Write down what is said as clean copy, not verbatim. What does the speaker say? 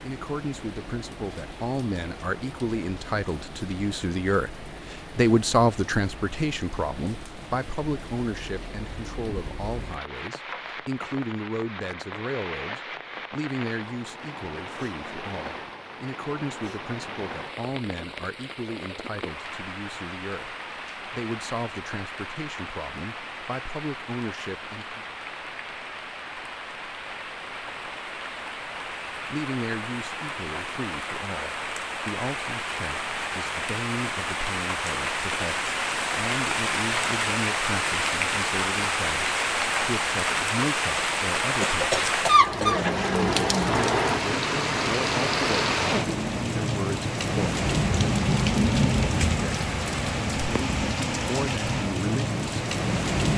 in accordance with the principle that all men are equally entitled to the use of the earth. They would solve the transportation problem by public ownership and control of all highways, including the roadbeds of railroads, leaving their use equally free for all. In accordance with the principle that all men are equally entitled to the use of the earth, they would solve the transportation problem by public ownership and leaving their use equally free for all. The ultimate check is the bane of the paying public profession, and it is the general practice in conservative banks to accept no tax or other taxes, which or alterate their words of court, or that in religious